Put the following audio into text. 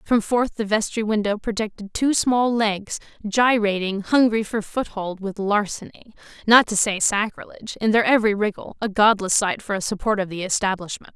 From forth the vestry window projected 2 small legs, gyrating, hungry for foothold with larceny, not to say sacrilege, in their every wriggle, a godless sight for a support of the establishment.